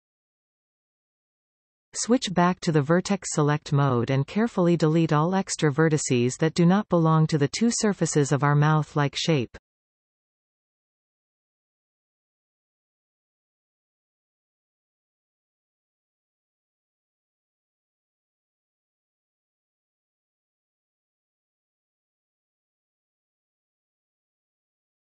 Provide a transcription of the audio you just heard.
Switch back to the vertex select mode and carefully delete all extra vertices that do not belong to the two surfaces of our mouth-like shape.